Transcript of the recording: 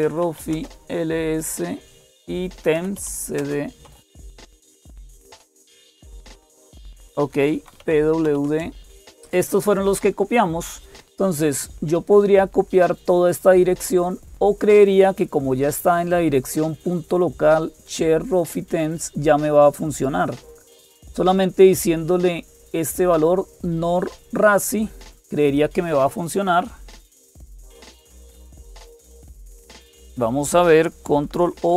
Rofi LS y Temps CD. Ok, PWD. Estos fueron los que copiamos. Entonces yo podría copiar toda esta dirección, o creería que como ya está en la dirección .local share Rofi Temps ya me va a funcionar. Solamente diciéndole este valor nor raci creería que me va a funcionar. Vamos a ver, control O.